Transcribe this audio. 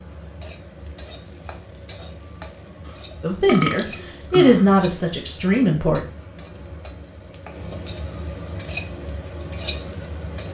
I've been here. It is not of such extreme import.